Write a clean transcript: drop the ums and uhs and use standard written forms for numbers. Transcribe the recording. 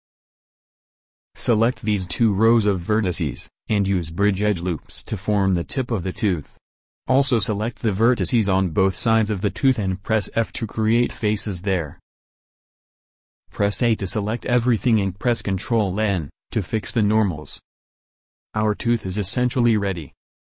Select these 2 rows of vertices, and use bridge edge loops to form the tip of the tooth. Also select the vertices on both sides of the tooth and press F to create faces there. Press A to select everything and press Ctrl N to fix the normals. Our tooth is essentially ready.